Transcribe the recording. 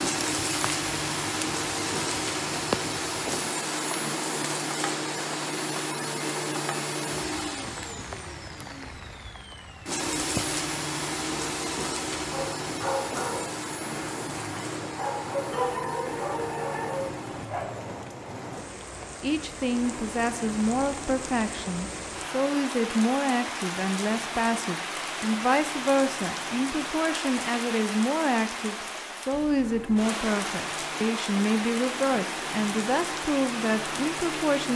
Each thing possesses more of perfection, so is it more active and less passive, and vice versa. In proportion as it is more active, so is it more perfect. Creation may be reversed, and thus prove that in proportion